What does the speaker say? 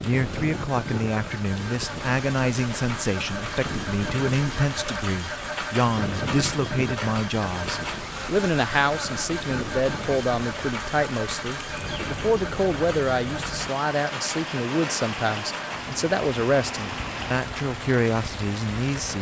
Near 3 o'clock in the afternoon this agonizing sensation affected me to an intense degree. Yawns dislocated my jaws. Living in a house and sleeping in a bed pulled on me pretty tight mostly. Before the cold weather I used to slide out and sleep in the woods sometimes, and so that was a rest to me. Natural curiosities in these